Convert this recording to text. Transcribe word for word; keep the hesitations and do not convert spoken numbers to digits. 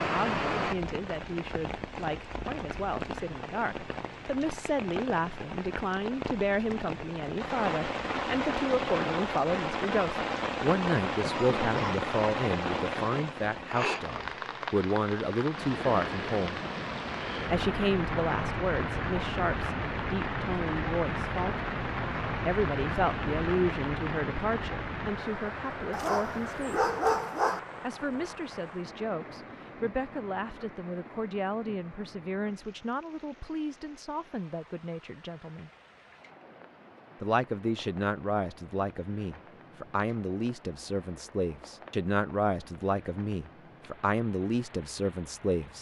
Osborne hinted that he should like quite as well to sit in the dark, but Miss Sedley, laughing, declined to bear him company any farther, and the two accordingly followed Mister Joseph. One night this wolf happened to fall in with a fine fat house dog, who had wandered a little too far from home. As she came to the last words, Miss Sharp's deep-toned voice faltered. Everybody felt the allusion to her departure, and to her hapless orphan state. As for Mister Sedley's jokes, Rebecca laughed at them with a cordiality and perseverance which not a little pleased and softened that good-natured gentleman. The like of thee should not rise to the like of me, for I am the least of servants' slaves. Should not rise to the like of me, for I am the least of servants' slaves.